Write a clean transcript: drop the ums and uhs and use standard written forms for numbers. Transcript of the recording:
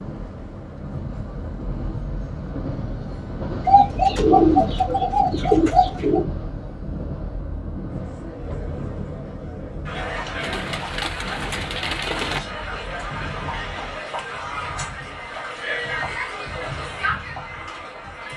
(no speech)